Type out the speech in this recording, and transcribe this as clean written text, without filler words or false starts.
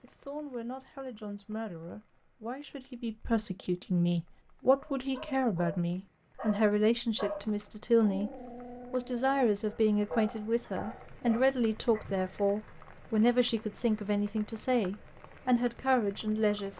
If Thorn were not Hallijohn's murderer, why should he be persecuting me? What would he care about me? And her relationship to Mr. Tilney was desirous of being acquainted with her, and readily talked therefore, whenever she could think of anything to say, and had courage and leisure